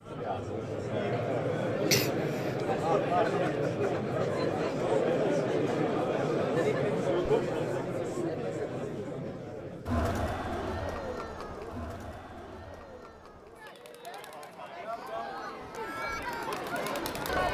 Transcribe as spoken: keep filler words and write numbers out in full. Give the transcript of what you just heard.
(no speech)